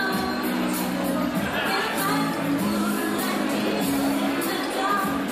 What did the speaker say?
(no speech)